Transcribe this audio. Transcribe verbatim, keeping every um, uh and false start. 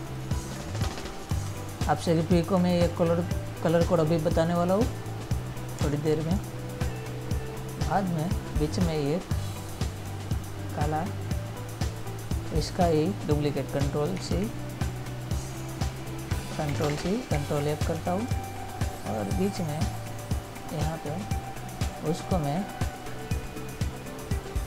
आपसे रिव्यू को मैं एक कलर कलर कोड अभी बताने वाला हूँ थोड़ी देर में। बाद में बीच में एक काला, इसका ही duplicate control C control C control F करता हूँ और बीच में यहाँ पे उसको मैं